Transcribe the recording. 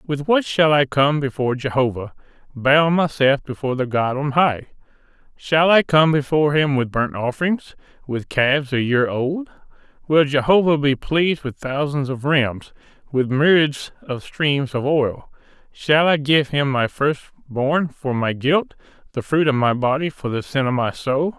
With what shall I come before Jehovah, bow myself before the God on high? Shall I come before him with burnt offerings, with calves a year old? Will Jehovah be pleased with thousands of rams, with myriads of streams of oil? Shall I give him my firstborn for my guilt, the fruit of my body for the sin of my soul?